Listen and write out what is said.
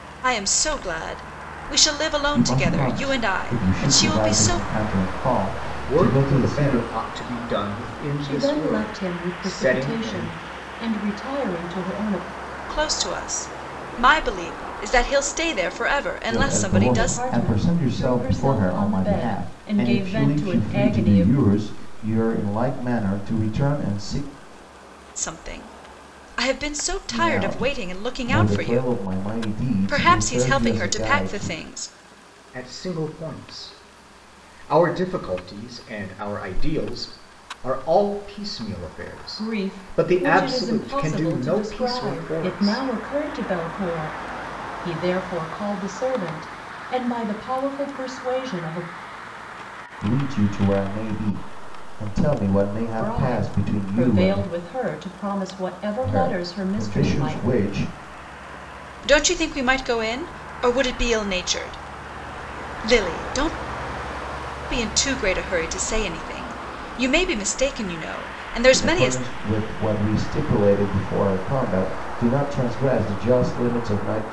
I am so glad. We shall live alone together, you and I, and she will be so... Work ought to be done within She then left him with precipitation, and retiring to her own... Close to us. My belief is that he'll stay there forever, unless somebody does... And present yourself before her on my behalf, and gave vent to an agony of yours, you're in like manner to return and seek... Something. I have been so tired of waiting and looking out for you. Perhaps he's helping her to pack the things. At single points. Our difficulties and our ideals are all piecemeal affairs. Grief, but the absolute can do no piecemeal for us. It now occurred to Belcour. He therefore called the servant, and by the powerful persuasion of a... Lead you to where I may be, and tell me what may have passed between you prevailed with her to promise whatever letters her mistress might... Which... Don't you think we might go in, or would it be ill-natured? Lily, don't be in too great a hurry to say anything. You may be mistaken, you know, and there's many as... With what we stipulated before our combat, do not transgress the just limits of night...